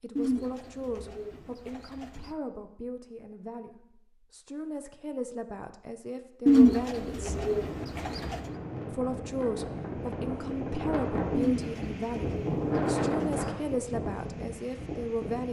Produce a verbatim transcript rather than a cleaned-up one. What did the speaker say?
It was full of jewels of incomparable beauty and value, strewn as carelessly about as if they were valueless. Full of jewels of incomparable beauty and value, strewn as carelessly about as if they were valueless.